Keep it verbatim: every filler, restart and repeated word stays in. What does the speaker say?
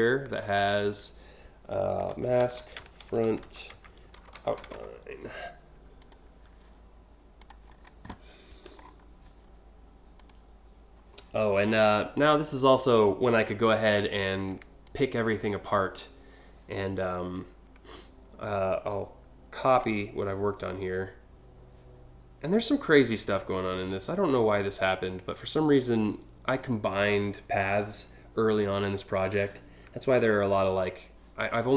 here that has uh, mask, front, outline. Oh, and uh, now this is also when I could go ahead and pick everything apart, and um, uh, I'll copy what I've worked on here. And there's some crazy stuff going on in this. I don't know why this happened, but for some reason I combined paths early on in this project. That's why there are a lot of like, I, I've only